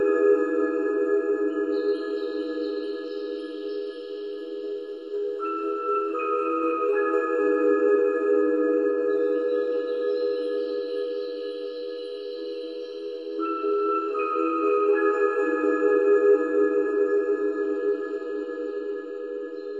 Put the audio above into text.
(no speech)